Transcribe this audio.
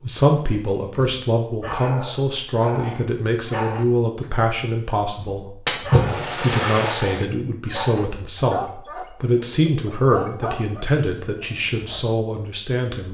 With some people, a first love will come so strongly that it makes a renewal of the passion impossible. He did not say that it would be so with himself, but it seemed to her that he intended that she should so understand him.